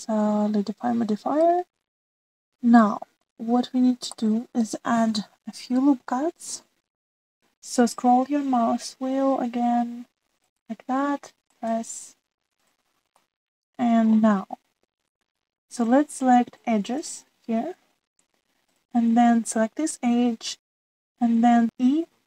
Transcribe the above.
solidify modifier. Now what we need to do is add a few loop cuts. So scroll your mouse wheel again like that, press, and now so let's select edges here and then select this edge and then E